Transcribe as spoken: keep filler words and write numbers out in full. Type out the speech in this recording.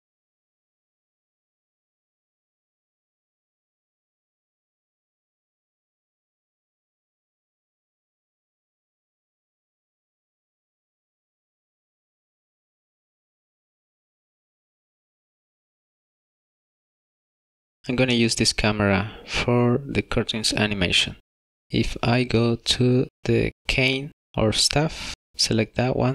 I'm going to use this camera for the curtains animation. If I go to the cane or staff, select that one,